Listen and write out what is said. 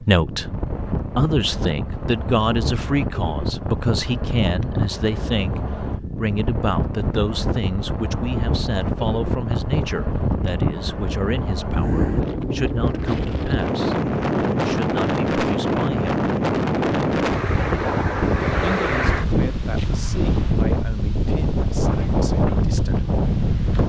Note: others think that God is a free cause because he can, as they think, bring it about that those things which we have said follow from his nature, that is, which are in his power, should not come to pass, should not be produced by him. England has declared that the sea lay only 10 centimeters distant.